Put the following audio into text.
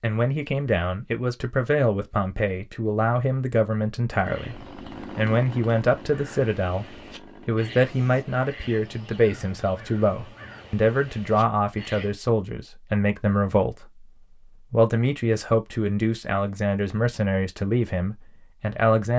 and when he came down it was to prevail with Pompey to allow him the government entirely; and when he went up to the citadel, it was that he might not appear to debase himself too low, endeavored to draw off each other's soldiers, and make them revolt; while Demetrius hoped to induce Alexander's mercenaries to leave him, and Alexander